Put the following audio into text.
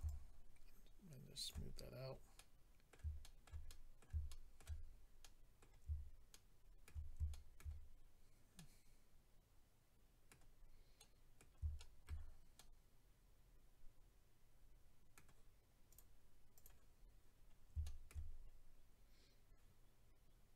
and just smooth that out.